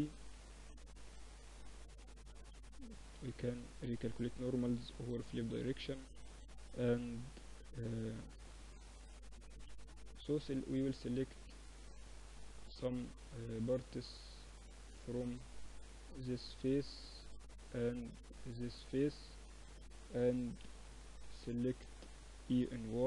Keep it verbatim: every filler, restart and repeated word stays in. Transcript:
we can recalculate normals over flip direction, and uh, so we will select some uh, parts from this face and this face and select E and Y.